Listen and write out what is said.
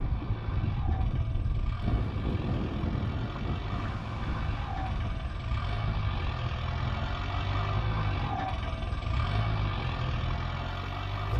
(no speech)